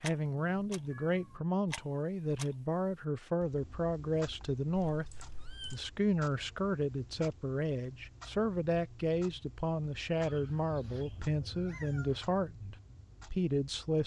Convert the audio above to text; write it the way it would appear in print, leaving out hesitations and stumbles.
Having rounded the great promontory that had barred her further progress to the north, the schooner skirted its upper edge. Servadac gazed upon the shattered marble, pensive and disheartened. Peters